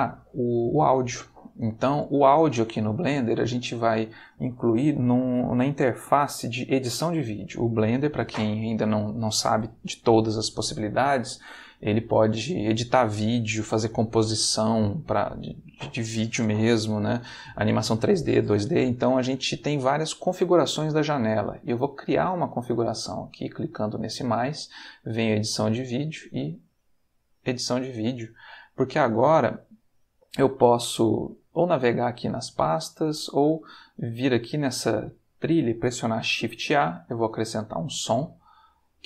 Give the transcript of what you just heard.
o áudio. Então, o áudio aqui no Blender a gente vai incluir na interface de edição de vídeo. O Blender, para quem ainda não sabe de todas as possibilidades, ele pode editar vídeo, fazer composição de vídeo mesmo, né? Animação 3D, 2D. Então, a gente tem várias configurações da janela. E eu vou criar uma configuração aqui, clicando nesse mais, vem edição de vídeo e edição de vídeo. Porque agora eu posso ou navegar aqui nas pastas, ou vir aqui nessa trilha e pressionar Shift A, eu vou acrescentar um som,